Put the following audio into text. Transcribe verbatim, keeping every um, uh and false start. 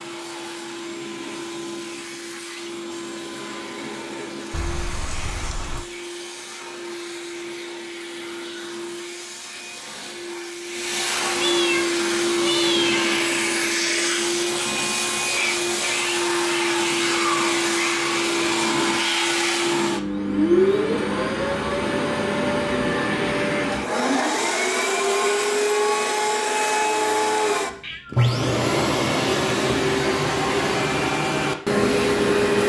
(no speech)